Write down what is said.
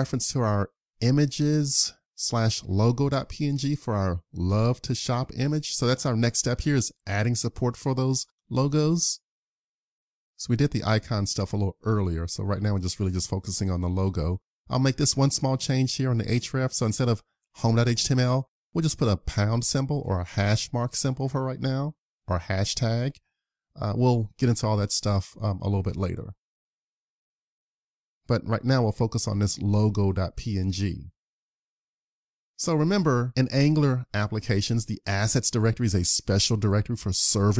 reference to our images / logo.png for our love to shop image. So that's our next step here, is adding support for those logos. So we did the icon stuff a little earlier. So right now we're just really focusing on the logo. I'll make this one small change here on the href. So instead of home.html, we'll just put a pound symbol or a hash mark symbol for right now, or a hashtag. We'll get into all that stuff a little bit later. But right now we'll focus on this logo.png. So remember, in Angular applications, the assets directory is a special directory for service